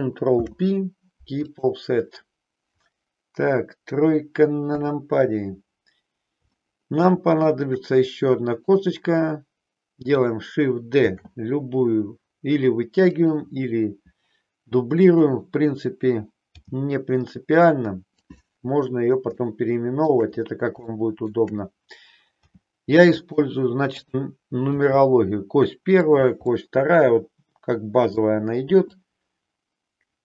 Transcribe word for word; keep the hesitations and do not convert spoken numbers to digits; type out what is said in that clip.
Ctrl-P, Keep Offset. Так, тройка на нампаде. Нам понадобится еще одна косточка. Делаем Shift-D, любую. Или вытягиваем, или дублируем. В принципе, не принципиально. Можно ее потом переименовывать. Это как вам будет удобно. Я использую, значит, нумерологию. Кость первая, кость вторая. Вот как базовая она идет.